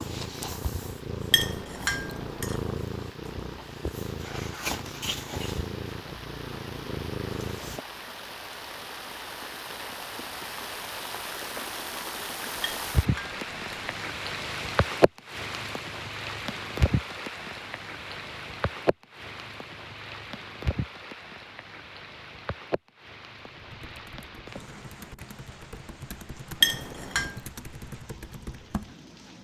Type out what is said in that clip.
(no speech)